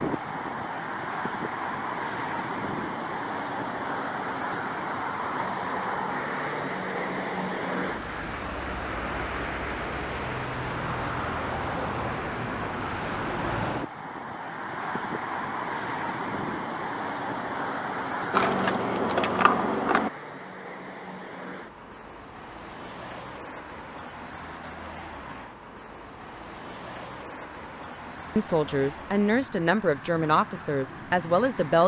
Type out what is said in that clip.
Soldiers and nursed a number of German officers, as well as the Belgian